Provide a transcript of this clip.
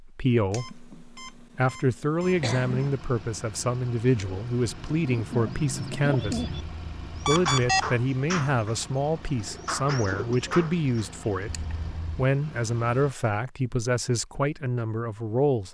P.O. After thoroughly examining the purpose of some individual who is pleading for a piece of canvas, will admit that he may have a small piece somewhere which could be used for it, when, as a matter of fact, he possesses quite a number of rolls